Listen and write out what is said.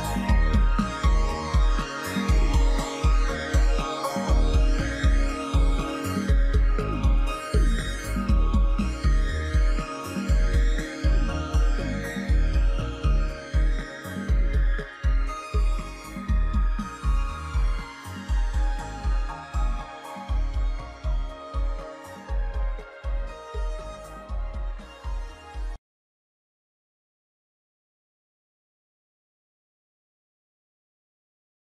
(no speech)